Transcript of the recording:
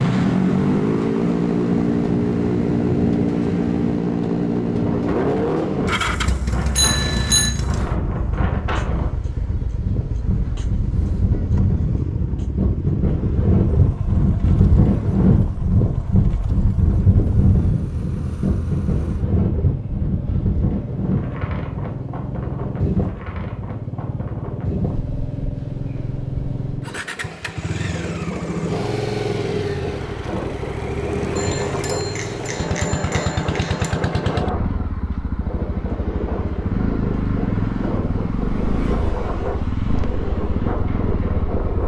(no speech)